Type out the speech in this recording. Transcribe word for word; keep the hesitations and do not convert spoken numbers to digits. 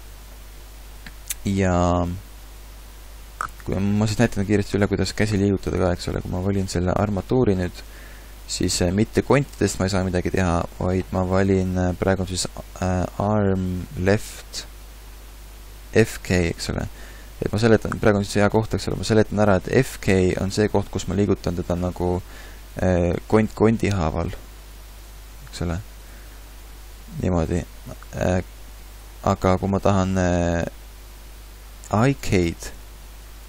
ja kui ma siis näitan kiiresti üle, kuidas käsi liigutada ka, eks ole, kui ma valin selle armatuuri nüüd, siis mitte kontidest ma ei saa midagi teha, vaid ma valin praegu siis arm left F K, eks ole. Et ma seletan, praegu on siis hea koht, eks ole, ma seletan ära, et F K on see koht, kus ma liigutan teda nagu eh, kont kondi haaval, eks ole, niimoodi. Eh, aga kui ma tahan eh, I K-d